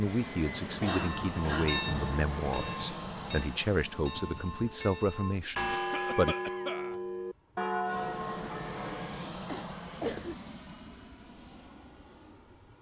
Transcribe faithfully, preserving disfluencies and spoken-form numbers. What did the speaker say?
In a week he had succeeded in keeping away from the memoirs, and he cherished hopes of a complete self-reformation. But it